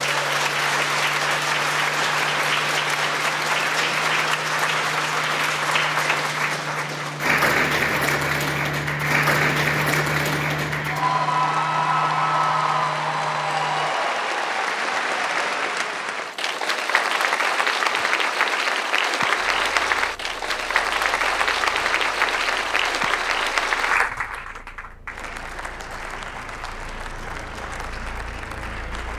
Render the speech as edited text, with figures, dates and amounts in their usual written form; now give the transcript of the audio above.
(no speech)